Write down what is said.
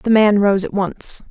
The man rose at once.